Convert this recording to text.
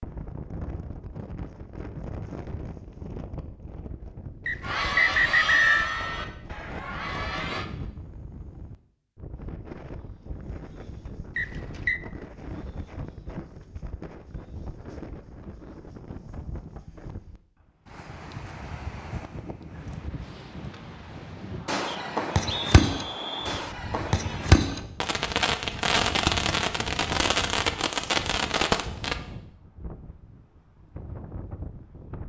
(no speech)